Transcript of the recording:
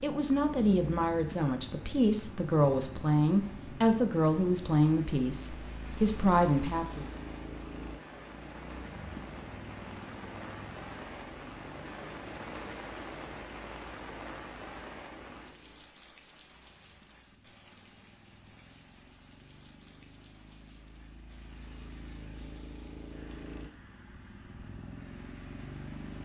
It was not that he admired so much the piece the girl was playing as the girl who was playing the piece. His pride in Patsy